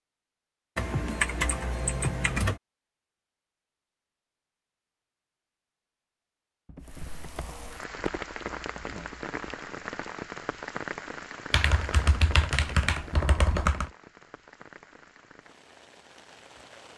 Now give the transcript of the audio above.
(no speech)